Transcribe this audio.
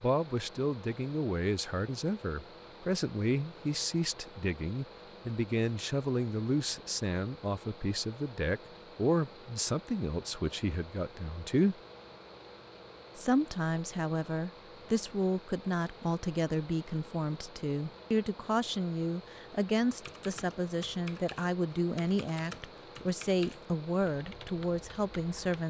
Bob was still digging away as hard as ever. Presently he ceased digging, and began shoveling the loose sand off a piece of the deck, or something else which he had got down to. Sometimes, however, this rule could not altogether be conformed to. Here to caution you against the supposition that I would do any act or say a word towards helping servants